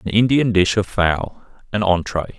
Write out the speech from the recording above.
An Indian dish of fowl, an entree.